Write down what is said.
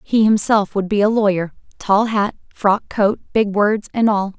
He himself would be a lawyer, tall hat, frock coat, big words and all.